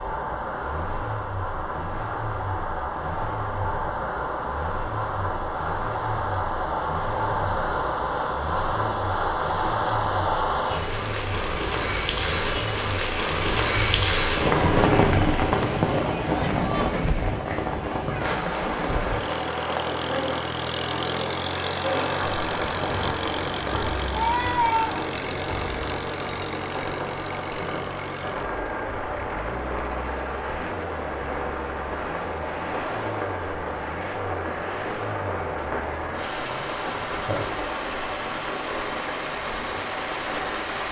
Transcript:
(no speech)